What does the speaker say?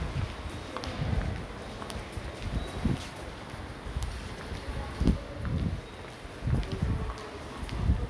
(no speech)